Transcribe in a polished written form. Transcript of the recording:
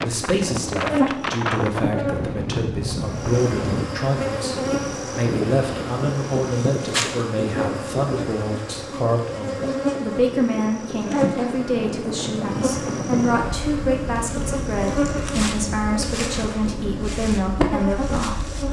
The space is left due to the fact that the Metopes are broader electronics, may be left unornamented or may have thunderbolts carved on them. The baker man came every day to the shoe house and brought 2 great baskets of bread in his arms for the children to eat with their milk and their broth.